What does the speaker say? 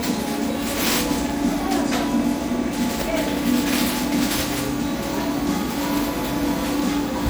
(no speech)